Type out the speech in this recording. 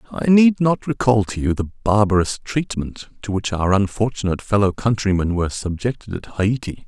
I need not recall to you the barbarous treatment to which our unfortunate fellow countrymen were subjected at Haiti.